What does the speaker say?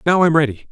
Now I'm ready.